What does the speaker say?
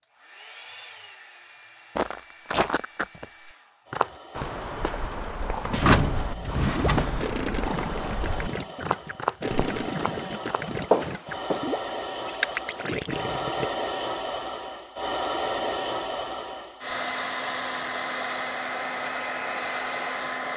(no speech)